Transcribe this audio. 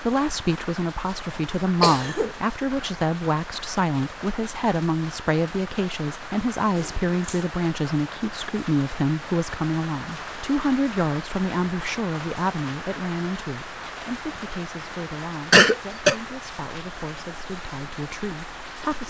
The last speech was an apostrophe to the mob, after which Zeb waxed silent, with his head among the spray of the acacias, and his eyes peering through the branches in acute scrutiny of him who was coming along. 200 yards from the embouchure of the avenue it ran into it, and 50 paces further on, Zeb came to a spot where the horse had stood tied to a tree. Half a